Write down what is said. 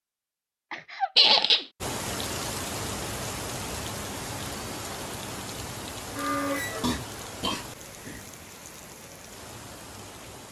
(no speech)